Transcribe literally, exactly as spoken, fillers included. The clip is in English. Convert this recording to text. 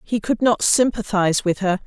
He could not sympathize with her